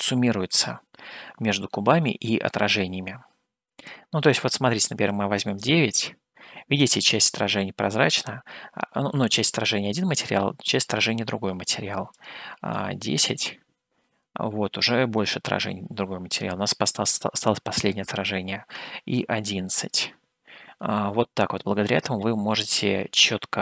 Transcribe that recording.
суммируется между кубами и отражениями. Ну, то есть, вот смотрите, например, мы возьмем 9. Видите, часть отражений прозрачна, но часть отражений один материал, часть отражений другой материал. 10. Вот, уже больше отражений другой материал. У нас осталось последнее отражение. И 11. Вот так вот. Благодаря этому вы можете четко